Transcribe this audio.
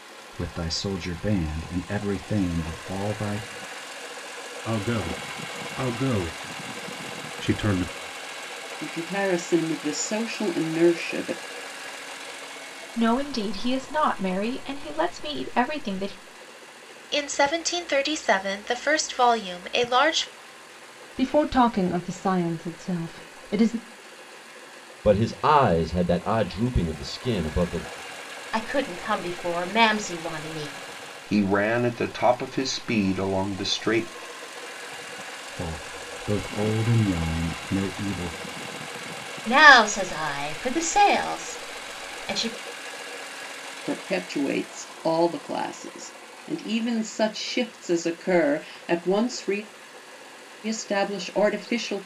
with thy soldier band, and every thane of all thy... I'll go. She turned. In comparison with the social inertia that... No, indeed, he is not, Mary, and he lets me eat everything that he... In 1737, the first volume, a large... Before talking of the science itself, it is... But his eyes had that odd drooping of the skin above the... I couldn't come before. Mamsie wanted me. He ran at the top of his speed along the straight... Both old and young, no evil. Now, says I, for the sales. And she... perpetuates all the classes, and even such shifts as occur at once re-establish artificial